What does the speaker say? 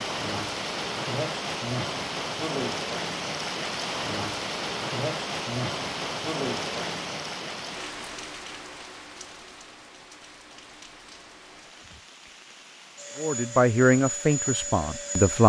Rewarded by hearing a faint response, the fly